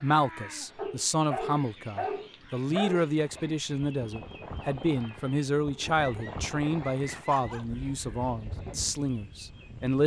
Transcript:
Malchus, the son of Hamilcar, the leader of the expedition in the desert, had been, from his early childhood, trained by his father in the use of arms, slingers, and